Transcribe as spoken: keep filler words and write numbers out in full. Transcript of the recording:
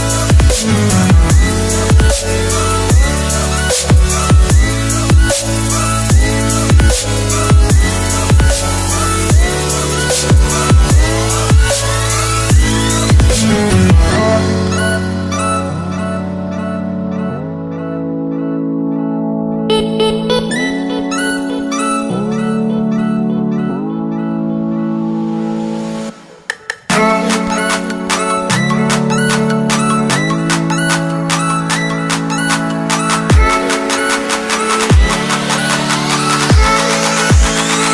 (no speech)